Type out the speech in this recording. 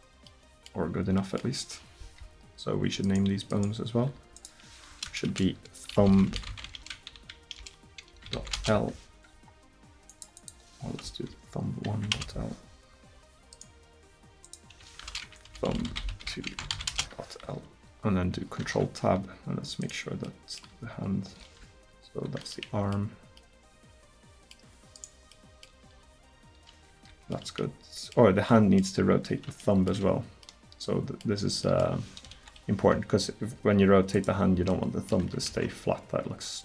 or good enough at least. So we should name these bones as well. Should be thumb.l. Well, let's do thumb1.l. thumb2.l. And then do Control Tab, and let's make sure that's the hand. So that's the arm. That's good. Or the hand needs to rotate the thumb as well. So this is important, because when you rotate the hand, you don't want the thumb to stay flat. That looks